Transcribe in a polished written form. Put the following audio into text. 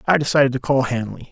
I decided to call Hanley.